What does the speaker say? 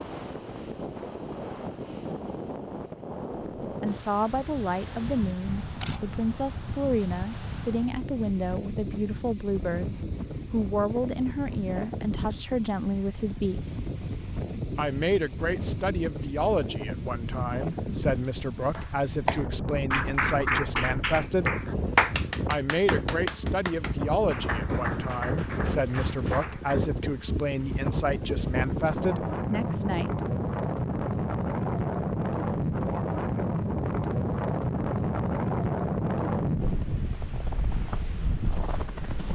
and saw by the light of the moon the Princess Florina sitting at the window with a beautiful blue bird, who warbled in her ear and touched her gently with his beak. "I made a great study of geology at one time," said Mr. Brooke, as if to explain the insight just manifested. "I made a great study of geology at one time," said Mr. Brooke, as if to explain the insight just manifested. Next night.